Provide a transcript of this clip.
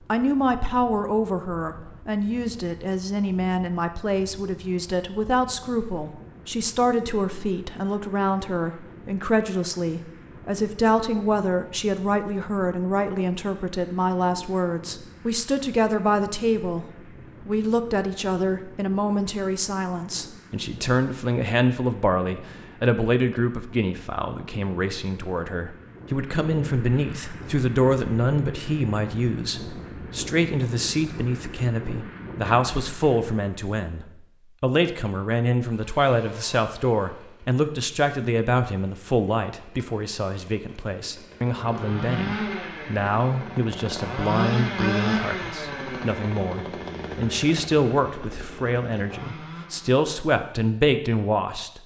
I knew my power over her, and used it as any man in my place would have used it, without scruple. She started to her feet and looked round her incredulously, as if doubting whether she had rightly heard and rightly interpreted my last words. We stood together by the table. We looked at each other in a momentary silence. And she turned to fling a handful of barley at a belated group of guinea fowl that came racing toward her. He would come in from beneath, through the door that none but he might use, straight into the seat beneath the canopy. The house was full from end to end. A latecomer ran in from the twilight of the south door, and looked distractedly about him in the full light before he saw his vacant place. Hobbling bang. Now he was just a blind, breathing carcass, nothing more. And she still worked with frail energy, still swept and baked and washed,